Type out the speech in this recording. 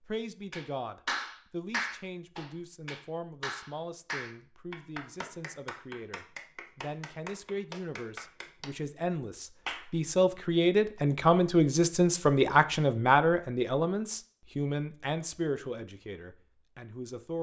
Praise be to God! The least change produced in the form of the smallest thing proves the existence of a creator. Then can this great universe, which is endless, be self-created and come into existence from the action of matter and the elements? Human and spiritual educator, and whose authority